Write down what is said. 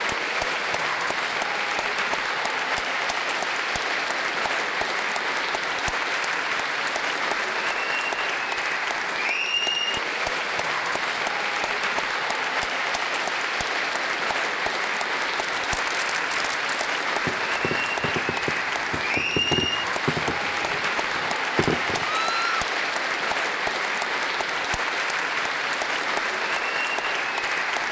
(no speech)